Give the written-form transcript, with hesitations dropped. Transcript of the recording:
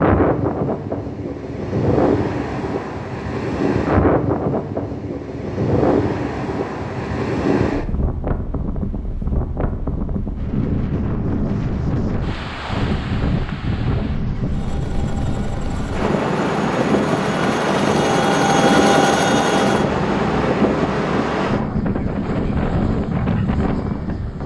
(no speech)